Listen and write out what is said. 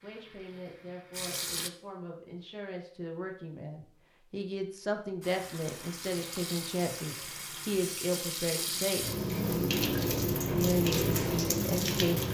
Wage payment, therefore, is a form of insurance to the working man. He gets something definite instead of taking chances he is ill prepared to take. When education